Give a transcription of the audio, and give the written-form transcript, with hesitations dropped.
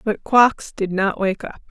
But Quox did not wake up.